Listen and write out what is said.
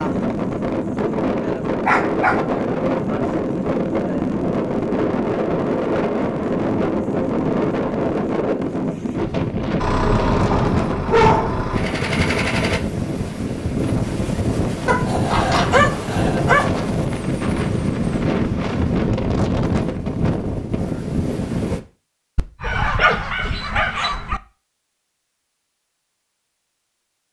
(no speech)